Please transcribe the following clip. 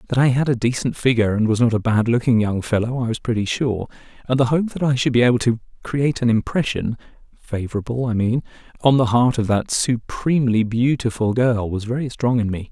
That I had a decent figure and was not a bad-looking young fellow, I was pretty sure, and the hope that I should be able to create an impression, favourable, I mean, on the heart of that supremely beautiful girl was very strong in me.